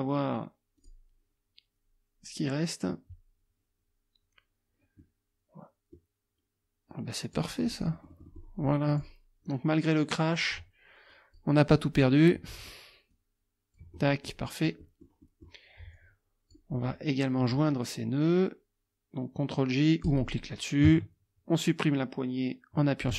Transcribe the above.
On va voir ce qui reste. Ah ben c'est parfait ça. Voilà. Donc malgré le crash, on n'a pas tout perdu. Tac, parfait. On va également joindre ces nœuds. Donc CTRL J ou on clique là-dessus. On supprime la poignée en appuyant sur